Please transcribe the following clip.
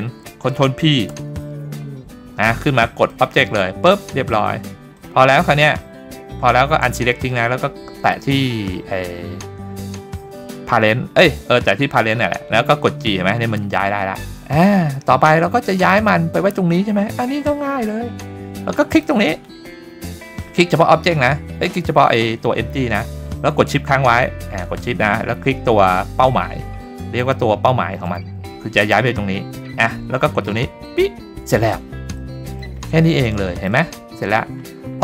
Ctrl P ขึ้นมากด Object เลยปุ๊บเรียบร้อยพอแล้วคราวเนี้ยพอแล้วก็ Unselect ทิ้งนะแล้วก็แตะที่Parent แต่ที่ Parent เนี่ยแหละแล้วก็กด G เห็นไหมเนี่ยมันย้ายได้ละต่อไปเราก็จะย้ายมันไปไว้ตรงนี้ใช่ไหมอันนี้ก็ง่ายเลยแล้วก็คลิกตรงนี้คลิกเฉพาะ Object นะคลิกเฉพาะตัว Empty นะแล้วกด Shift ค้างไว้กด Shift นะแล้วคลิกตัวเป้าหมายเรียกว่าตัวเป้าหมายของมันคือจะย้ายไปตรงนี้แล้วก็กดตรงนี้ปิ๊บเสร็จแล้วแค่นี้เองเลยเห็นไหมเสร็จแล้ว